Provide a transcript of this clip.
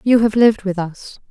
You have lived with us,